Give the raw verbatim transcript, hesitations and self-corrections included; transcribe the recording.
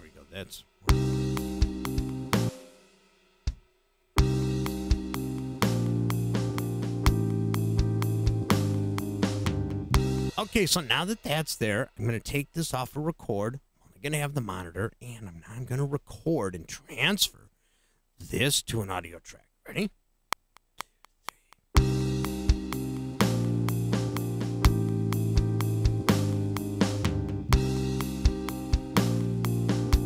There we go. That's... Okay, so now that that's there, I'm going to take this off of record. I'm going to have the monitor, and I'm, I'm going to record and transfer this to an audio track. Ready?